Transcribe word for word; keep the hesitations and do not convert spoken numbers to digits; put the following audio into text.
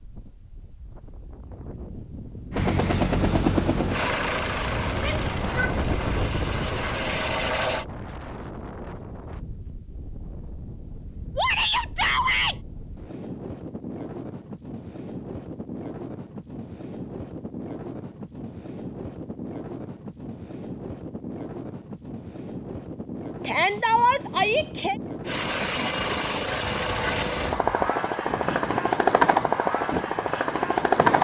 What are you doing? Ten dollars? Are you kidding?